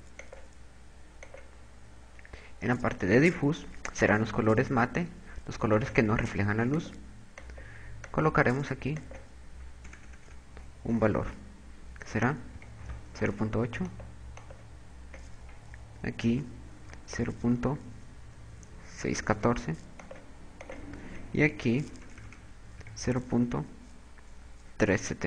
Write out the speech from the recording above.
En la parte de diffuse serán los colores mate, los colores que no reflejan la luz. Colocaremos aquí un valor, que será 0.8, aquí 0.614 y aquí 0.370.